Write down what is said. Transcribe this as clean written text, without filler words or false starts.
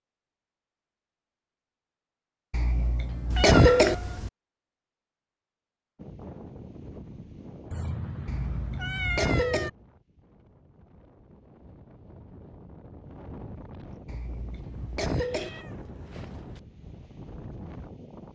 (no speech)